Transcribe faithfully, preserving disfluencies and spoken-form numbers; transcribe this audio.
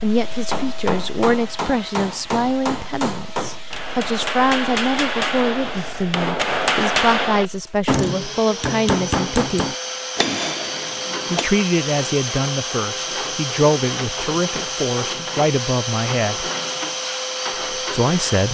and yet his features wore an expression of smiling tenderness, such as Franz had never before witnessed in them. His black eyes especially were full of kindness and pity. He treated it as he had done the first. He drove it with terrific force right above my head. So I said,